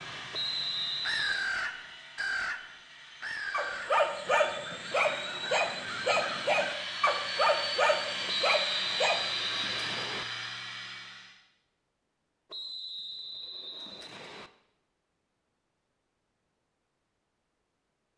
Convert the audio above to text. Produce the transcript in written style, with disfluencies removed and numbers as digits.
(no speech)